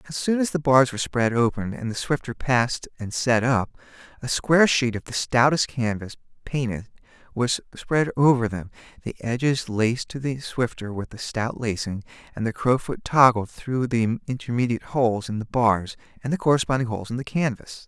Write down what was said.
As soon as the bars were spread open and the Swifter passed and set up, a square sheet of the stoutest canvas, painted, was spread over them, the edges laced to the Swifter with the stout lacing, and the crowfoot toggled through the intermediate holes in the bars and the corresponding holes in the canvas.